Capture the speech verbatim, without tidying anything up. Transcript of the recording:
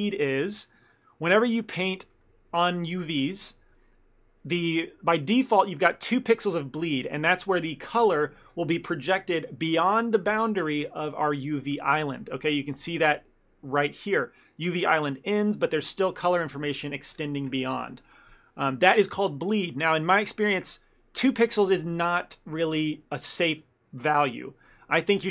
is whenever you paint on U Vs, the by default you've got two pixels of bleed, and that's where the color will be projected beyond the boundary of our U V island. Okay, you can see that right here. U V island ends, but there's still color information extending beyond. Um, that is called bleed. Now, in my experience, two pixels is not really a safe value. I think you